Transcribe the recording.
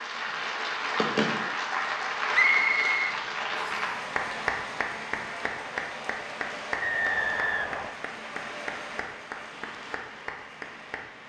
(no speech)